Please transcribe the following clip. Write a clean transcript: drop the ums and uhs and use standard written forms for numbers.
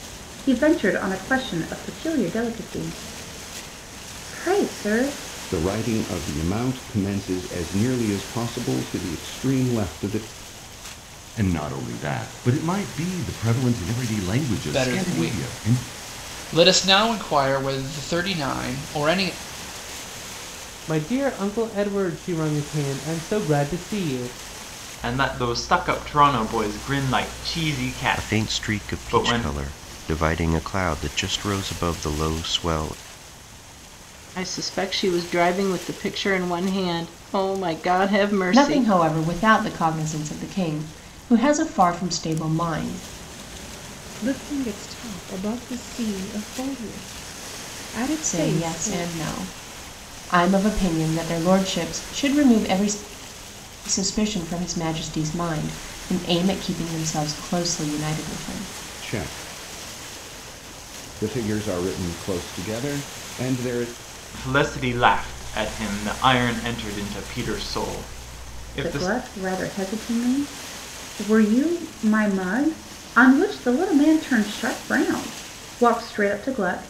He ventured on a question of peculiar delicacy. "Pray, sir." The writing of the amount commences as nearly as possible to the extreme left of it. And not only that, but it might be the prevalent and everyday language of Scandinavia. Let us now inquire whether the 39 or any... "My dear Uncle Edward," she wrung his hand, "I'm so glad to see you." And that those stuck-up Toronto boys grinned like cheesy cats. A faint streak of peach color, dividing a cloud that just rose above the low swell. I suspect she was driving with the picture in one hand. Oh my God, have mercy. Nothing, however, without the cognizance of the king, who has a far from stable mind. Lifting its top above the sea of foliage. At its say yes and no. I am of opinion that their lordships should remove every suspicion from His Majesty's mind and aim at keeping themselves closely united with him. Check. The figures are written close together, and there... Felicity laughed at him. The iron entered into Peter's soul. But Gluck, rather hesitatingly, "Were you my mug?" On which the little man turned sharp round, walked straight up to Gluck,